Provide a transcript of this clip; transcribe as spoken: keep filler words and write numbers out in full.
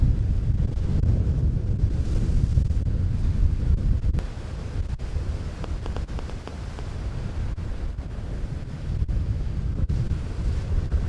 (no speech)